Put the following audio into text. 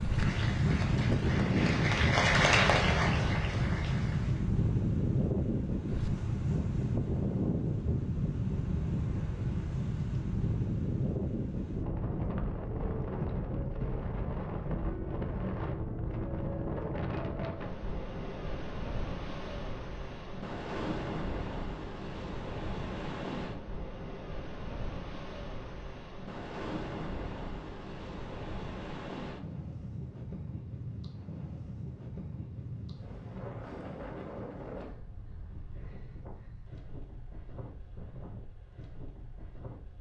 (no speech)